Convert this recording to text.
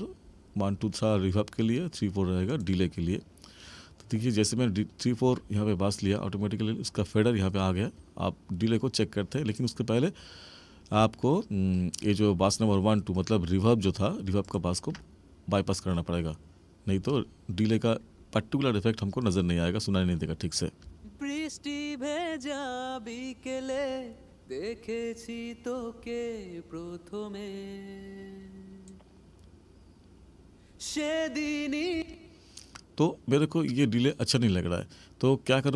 1 2 था रिवर्ब के लिए, 3 4 रहेगा डिले के लिए। तो देखिए जैसे मैंने 3 4 यहाँ पे बास लिया, ऑटोमेटिकली उसका फेडर यहाँ पे आ गया। आप डिले को चेक करते हैं, लेकिन उसके पहले आपको ये जो बास नंबर 1 2 मतलब रिवर्ब जो था, रिवर्ब का बास को बाईपास करना पड़ेगा, नहीं तो डिले का पर्टिकुलर इफेक्ट हमको नज़र नहीं आएगा, सुनाई नहीं देगा ठीक से। বৃষ্টি ভেজা বিকেলে দেখেছি তোকে প্রথমে, সেদিনই। तो मेरे को ये डिले अच्छा नहीं लग रहा है, तो क्या करूँ